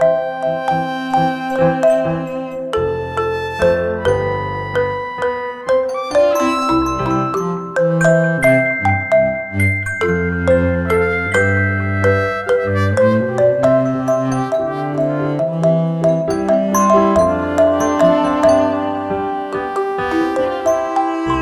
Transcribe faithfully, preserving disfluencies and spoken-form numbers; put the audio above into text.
(no speech)